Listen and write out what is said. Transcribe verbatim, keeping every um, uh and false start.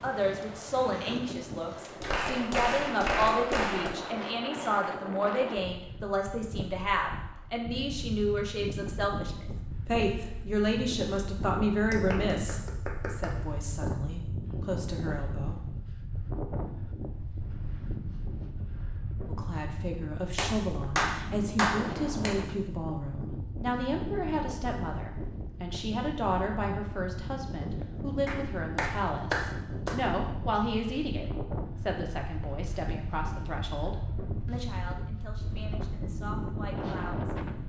Others, with sullen, anxious looks, seemed gathering up all they could reach, and Annie saw that the more they gained, the less they seemed to have, and these she knew were shapes of selfishness. "Faith, your ladyship must have thought me very remiss," said a voice suddenly, close to her elbow. The clad figure of Chauvelin as he groped his way through the ballroom. Now the Emperor had a stepmother, and she had a daughter by her first husband who lived with her in the palace. "No, while he is eating it," said the second boy, stepping across the threshold. The child until she vanished in the soft white clouds.